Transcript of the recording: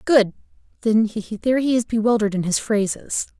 Good. Then there he is bewildered in his phrases.